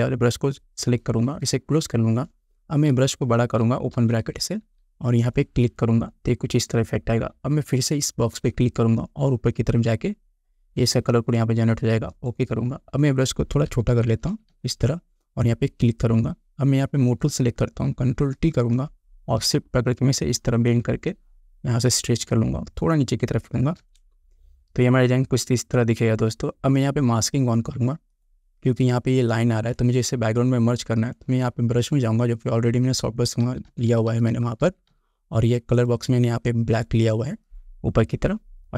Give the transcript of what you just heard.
और ब्रश को सिलेक्ट करूँगा, इसे क्लोज कर लूँगा। अब मैं ब्रश को बड़ा करूँगा, ओपन ब्रैकेट से, और यहाँ पे क्लिक करूँगा तो कुछ इस तरह इफेक्ट आएगा। अब मैं फिर से इस बॉक्स पे क्लिक करूँगा और ऊपर की तरफ जाके ऐसा कलर कोड यहाँ पे जनरेट हो जाएगा। ओके करूँगा। अब मैं ब्रश को थोड़ा छोटा कर लेता हूँ इस तरह और यहाँ पे क्लिक करूँगा। अब मैं यहाँ पे मोड टूल सेलेक्ट करता हूँ, Ctrl+T करूँगा और शिफ्ट पकड़ के मैं इसे इस तरह बेंड करके यहाँ से स्ट्रेच कर लूँगा, थोड़ा नीचे की तरफ करूँगा तो ये हमारा डिजाइन कुछ इस तरह दिखेगा दोस्तों। अब मैं यहाँ पे मास्किंग ऑन करूँगा क्योंकि यहाँ पे ये लाइन आ रहा है तो मुझे इसे बैकग्राउंड में मर्ज करना है। तो मैं यहाँ पे ब्रश में जाऊँगा जो कि ऑलरेडी मैंने सॉफ्ट ब्रश लिया हुआ है मैंने वहाँ पर, और ये कलर बॉक्स में यहाँ पे ब्लैक लिया हुआ है ऊपर की तरफ।